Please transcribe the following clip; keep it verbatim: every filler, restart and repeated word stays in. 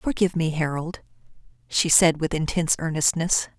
"Forgive me, Harold," she said with intense earnestness.